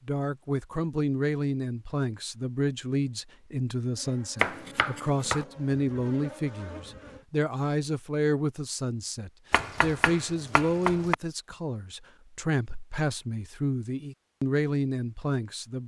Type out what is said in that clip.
Dark with crumbling railing and planks, the bridge leads into the sunset. Across it, many lonely figures, their eyes aflare with the sunset, their faces glowing with its colors, tramp past me through the railing and planks. The